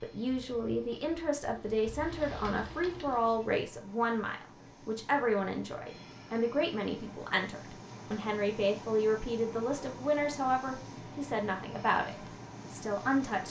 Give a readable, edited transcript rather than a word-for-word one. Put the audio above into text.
but usually the interest of the day centered on a free-for-all race of 1 mile, which everyone enjoyed, and a great many people entered. When Henry faithfully repeated the list of winners, however, he said nothing about it. Still untouched